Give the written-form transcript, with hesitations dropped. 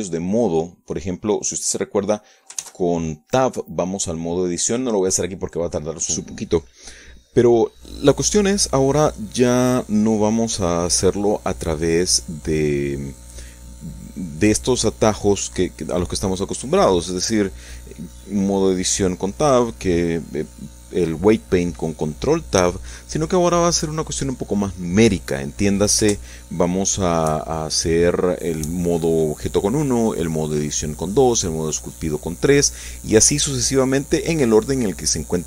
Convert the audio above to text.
de modo. Por ejemplo, si usted se recuerda, con Tab vamos al modo edición. No lo voy a hacer aquí porque va a tardar un poquito. Pero la cuestión es, ahora ya no vamos a hacerlo a través de estos atajos a los que estamos acostumbrados. Es decir, modo edición con Tab, que el Weight Paint con Control Tab, sino que ahora va a ser una cuestión un poco más numérica. Entiéndase, vamos a hacer el modo objeto con 1, el modo edición con 2, el modo esculpido con 3, y así sucesivamente en el orden en el que se encuentra